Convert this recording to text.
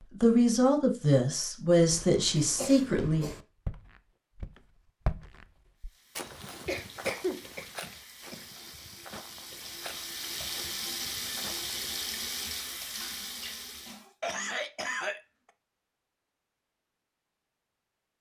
The result of this was that she secretly